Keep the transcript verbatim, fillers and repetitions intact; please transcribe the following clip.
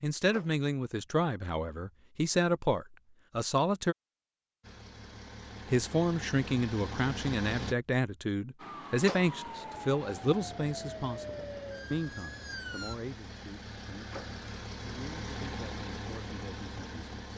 Instead of mingling with his tribe, however, he sat apart, a solitary, his form shrinking into a crouching and abject attitude, as if anxious to fill as little space as possible. Meantime, the more aged chiefs in the tribe, the rules of the settlement were broken to pieces.